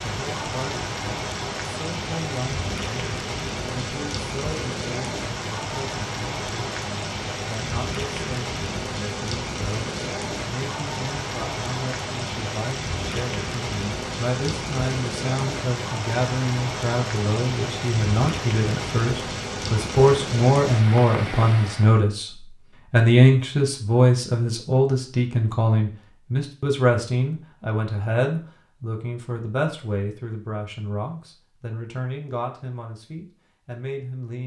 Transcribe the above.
By this time the sound of the gathering crowd below, which he had not heeded at first, was forced more and more upon his notice, and the anxious voice of his oldest deacon calling, "Mist was resting, I went ahead, looking for the best way through the brush and rocks, then returning got him on his feet, and made him lean